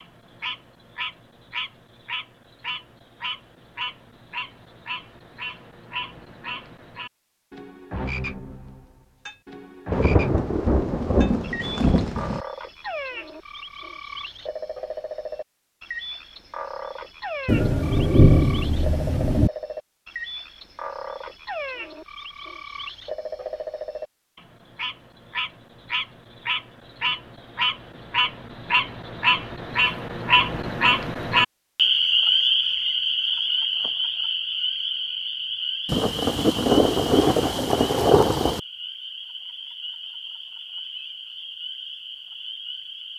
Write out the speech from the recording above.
(no speech)